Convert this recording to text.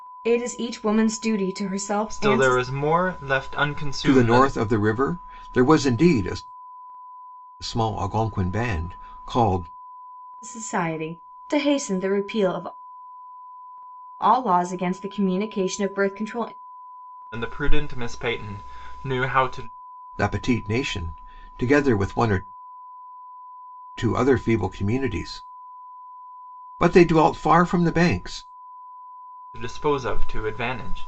It is each woman's duty to herself. Still there is more left unconsumed. To the north of the river, there was indeed a small Algonquin band called Society to hasten the repeal of all laws against the communication of birth control. And the prudent Miss Peyton knew how to. La Petite Nation, together with one or two other feeble communities. But they dwelt far from the banks. To dispose of to advantage.